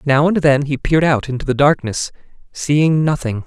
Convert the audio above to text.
Now and then he peered out into the darkness, seeing nothing.